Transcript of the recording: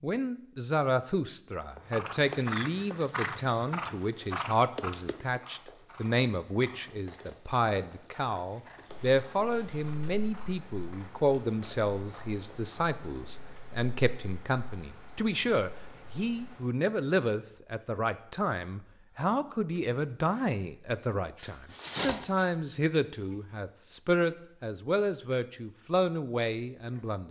When Zarathustra had taken leave of the town to which his heart was attached, the name of which is the Pied Cow, there followed him many people who called themselves his disciples, and kept him company. To be sure, he who never liveth at the right time, how could he ever die at the right time? At times hitherto hath spirit as well as virtue flown away and blundered.